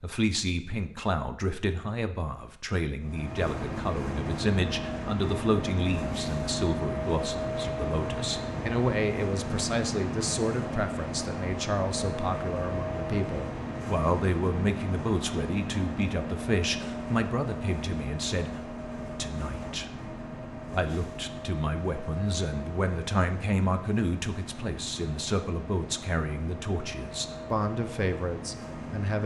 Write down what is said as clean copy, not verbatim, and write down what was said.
A fleecy pink cloud drifted high above, trailing the delicate coloring of its image under the floating leaves and silvery blossoms of the lotus. In a way, it was precisely this sort of preference that made Charles so popular among the people. While they were making the boats ready to beat up the fish, my brother came to me and said, "Tonight." I looked to my weapons, and when the time came, our canoe took its place in the circle of boats carrying the torches. Bond of favorites, and heaven